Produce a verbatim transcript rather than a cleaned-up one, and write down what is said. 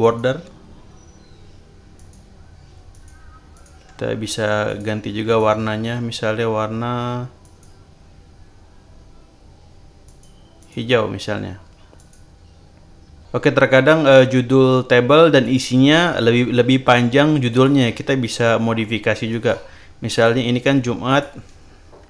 border. Kita bisa ganti juga warnanya, misalnya warna hijau misalnya. Oke, terkadang uh, judul table dan isinya lebih lebih panjang judulnya, kita bisa modifikasi juga. Misalnya ini kan Jumat,